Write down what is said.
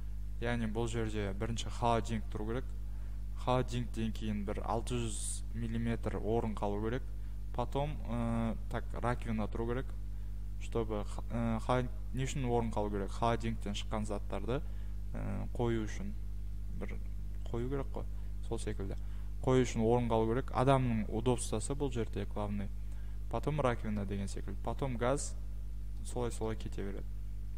Яғни бұл жерде бірінші холодильник тұру керек. Холодильниктен кейін бір 600 мм орын қалу керек. Потом так раковина тұру керек, чтобы не үшін орын қалу керек? Холодильниктен шыққан заттарды қою үшін бір қою керек қой, сол секілді. Қою үшін орын қалу керек. Адамның удобствосы бұл жерде главный. Потом раковина деген секілді. Потом газ солай-солай кете береді.